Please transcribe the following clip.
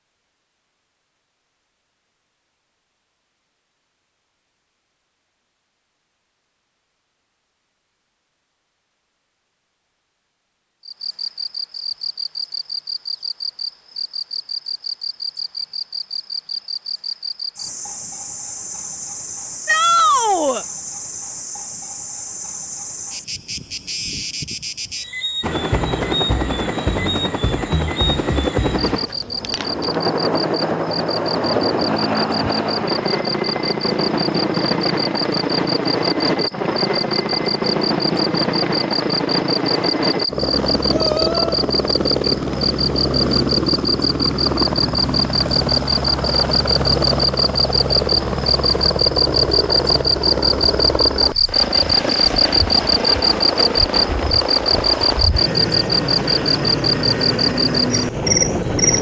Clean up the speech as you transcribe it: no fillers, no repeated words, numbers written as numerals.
No!